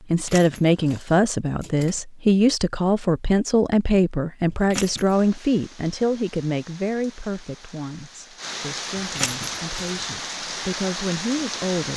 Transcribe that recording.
Instead of making a fuss about this, he used to call for pencil and paper and practice drawing feet until he could make very perfect ones with gentleness and patience. Because when he was older,